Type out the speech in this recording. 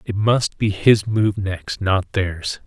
It must be his move next, not theirs.